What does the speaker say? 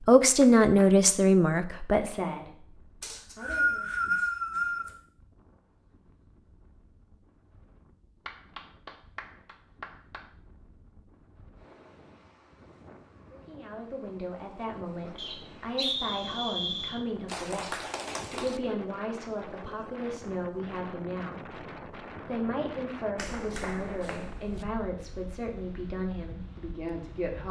Oakes did not notice the remark, but said, Looking out of the window at that moment, I espied Helen coming up the walk. It would be unwise to let the populace know we have him now. They might infer he was the murderer, and violence would certainly be done him. He began to get hot.